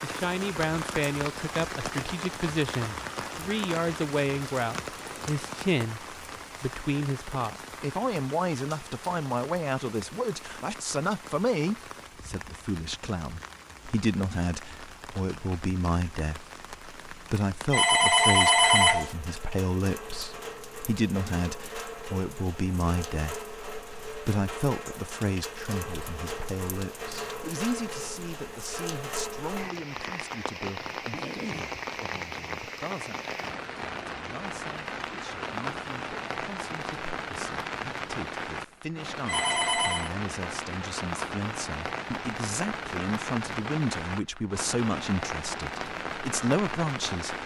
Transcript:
The shiny brown spaniel took up a strategic position 3 yards away and growled, his chin between his paws. "If I am wise enough to find my way out of this wood, that's enough for me," said the foolish clown. He did not add, "or it will be my death." But I felt that the phrase trembled from his pale lips. He did not add, "or it will be my death." But I felt that the phrase trembled from his pale lips. It was easy to see that the scene had strongly impressed you to Bill in favour of Tarzan. Tarzan, which had nothing but constant hypocrisy, acted with finished art on Mademoiselle Stangerson's fiancé, exactly in front of the window in which we were so much interested. Its lower branches